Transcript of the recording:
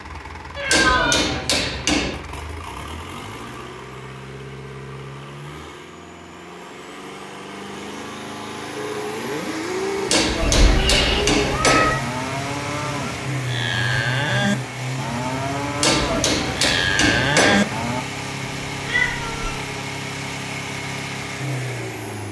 (no speech)